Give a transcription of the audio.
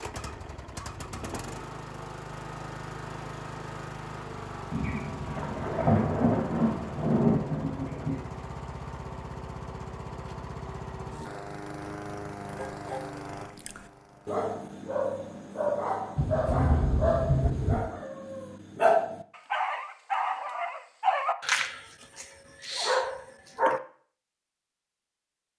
(no speech)